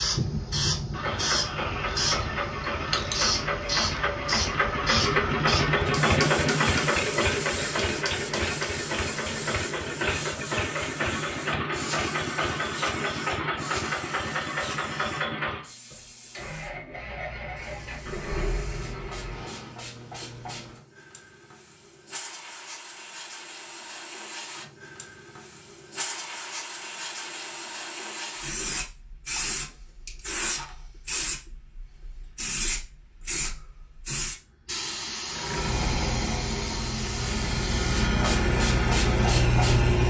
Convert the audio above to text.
(no speech)